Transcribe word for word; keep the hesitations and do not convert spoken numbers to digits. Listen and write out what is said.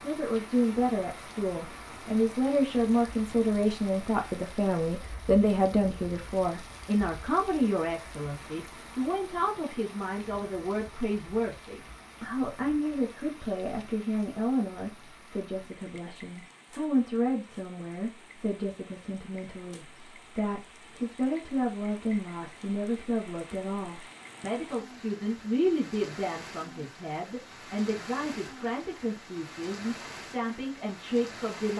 Herbert was doing better at school, and his letters showed more consideration and thought for the family than they had done heretofore. In our company, Your Excellency, he went out of his mind over the word praiseworthy. Oh, I never could play after hearing Eleanor, said Jessica, blushing. I once read somewhere, said Jessica sentimentally, that "'tis better to have loved and lost than never to have loved at all." Medical student really did dance from his head and excited frantic enthusiasm, stamping and shrieks of delight.